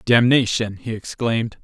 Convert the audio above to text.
"Damnation!" he exclaimed.